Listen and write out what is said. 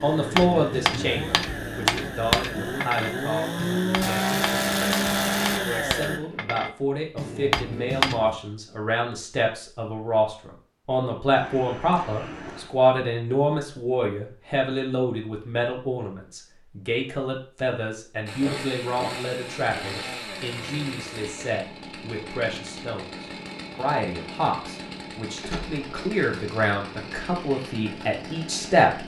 On the floor of this chamber, which is dark and highly carved, were assembled about 40 or 50 male Martians around the steps of a rostrum. On the platform proper squatted an enormous warrior heavily loaded with metal ornaments, gay-colored feathers, and beautifully wrought leather trappings ingeniously set with precious stones. A variety of hops, which took me clear of the ground a couple of feet at each step,